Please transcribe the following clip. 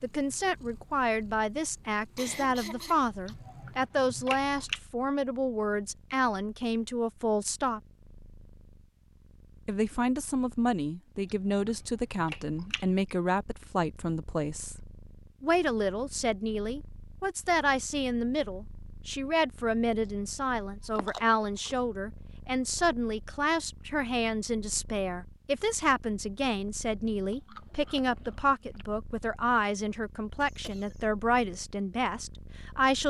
The consent required by this act is that of the father. At those last formidable words, Alan came to a full stop. If they find a sum of money, they give notice to the captain and make a rapid flight from the place. Wait a little, said Neely. What's that I see in the middle? She read for a minute in silence over Alan's shoulder and suddenly clasped her hands in despair. If this happens again, said Neely, picking up the pocketbook with her eyes and her complexion at their brightest and best, I shall